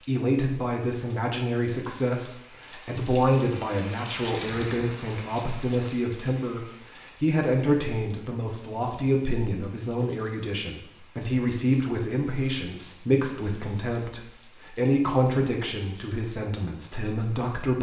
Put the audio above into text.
elated by this imaginary success, and blinded by a natural arrogance and obstinacy of temper, he had entertained the most lofty opinion of his own erudition, and he received with impatience, mixed with contempt, any contradiction to his sentiments. Tim, Dr.